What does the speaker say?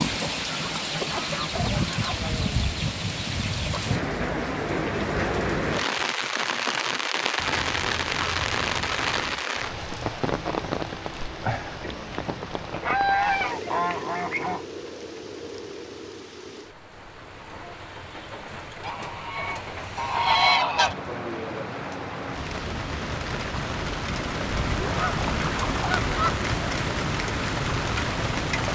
(no speech)